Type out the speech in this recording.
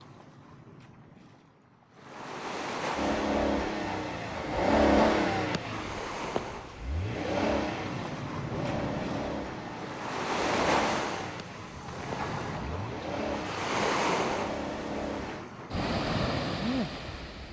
(no speech)